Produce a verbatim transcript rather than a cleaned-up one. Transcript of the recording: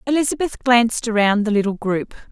Elizabeth glanced around the little group.